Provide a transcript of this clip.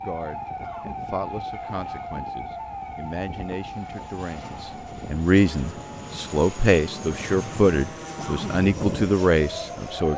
guard, and thoughtless of consequences, imagination took the reins, and reason, slow-paced though sure-footed, was unequal to the race of so